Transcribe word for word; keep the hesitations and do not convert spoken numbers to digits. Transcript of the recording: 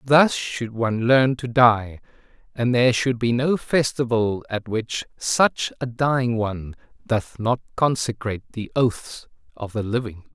Thus should one learn to die, and there should be no festival at which such a dying one doth not consecrate the oaths of the living.